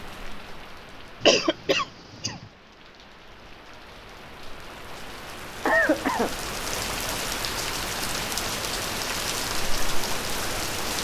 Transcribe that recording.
(no speech)